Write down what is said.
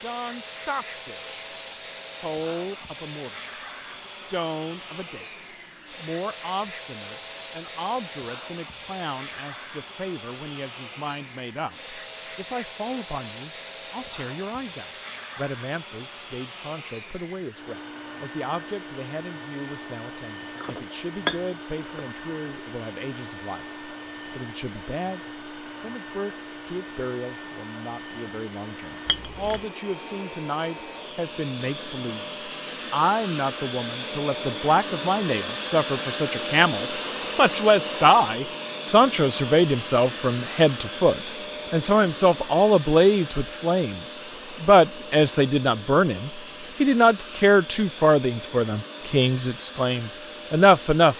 John Stockfish, soul of a mortal, stone of a date, more obstinate and obdurate than a clown asks a favor when he has his mind made up. If I fall upon you, I'll tear your eyes out. Rhadamanthus bade Sancho put away his ring, as the object they had in view was now attained. If it should be good, faithful, and true, it will have ages of life. But if it should be bad, from its birth to its burial will not be a very long journey. All that you have seen tonight has been make-believe. I'm not the woman to let the black of my nails suffer for such a camel, much less die. Sancho surveyed himself from head to foot, and saw himself all ablaze with flames. But, as they did not burn him, he did not care 2 farthings for them. Kings exclaimed, "Enough, enough!